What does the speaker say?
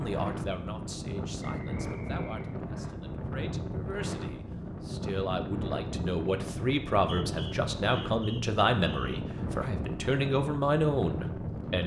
only art thou not sage silence, but thou art pestilent great in perversity. Still, I would like to know what 3 proverbs have just now come into thy memory, for I have been turning over mine own.